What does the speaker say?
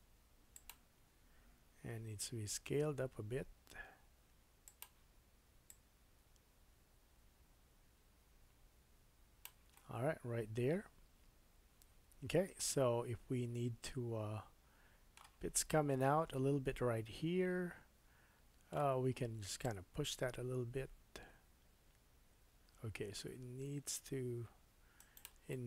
and needs to be scaled up a bit. All right there. Okay, so if we need to bits coming out a little bit right here, we can just kind of push that a little bit. Okay, so it needs to